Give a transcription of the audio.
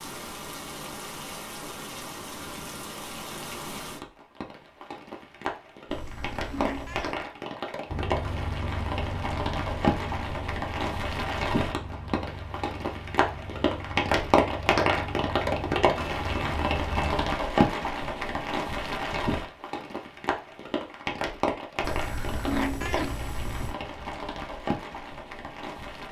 (no speech)